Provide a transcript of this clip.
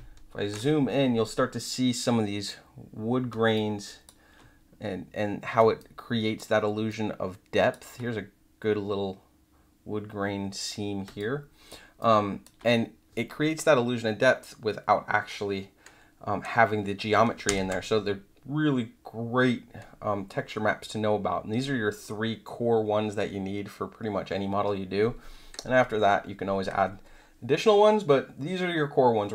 If I zoom in, you'll start to see some of these wood grains and how it creates that illusion of depth. Here's a good little wood grain seam here. And it creates that illusion of depth without actually having the geometry in there. So they're really great texture maps to know about. And these are your 3 core ones that you need for pretty much any model you do. And after that, you can always add additional ones, but these are your core ones.